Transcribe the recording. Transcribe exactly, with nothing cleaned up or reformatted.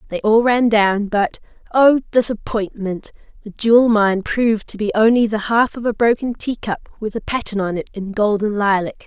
They all ran down, but, oh disappointment, the jewel mine proved to be only the half of a broken teacup with a pattern on it in golden lilac.